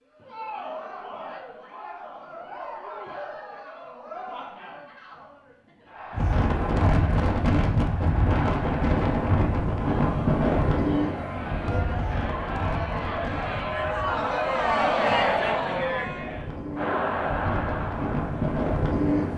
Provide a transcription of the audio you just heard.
(no speech)